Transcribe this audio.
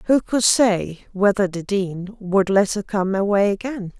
Who could say whether the Dean would let her come away again?